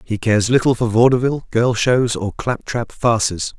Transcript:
He cares little for vaudeville, girl shows or claptrap farces.